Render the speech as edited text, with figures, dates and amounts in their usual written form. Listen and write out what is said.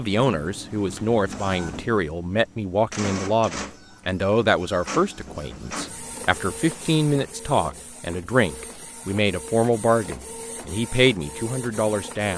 The owners, who was north buying material, met me walking in the lobby, and though that was our first acquaintance, after 15 minutes talk and a drink, we made a formal bargain, and he paid me $200 down.